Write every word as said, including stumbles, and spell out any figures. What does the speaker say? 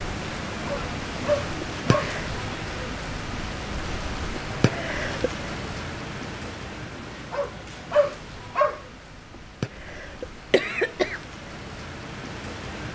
(no speech)